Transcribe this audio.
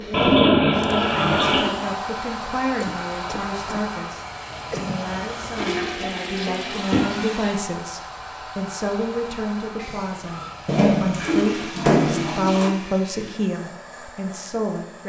He stopped Mr. Sharp looked inquiringly into his darkness, and the latter signed that he left no more devices, and so we returned to the Plaza, my fleet beast following close at heel, and Sol lek ready.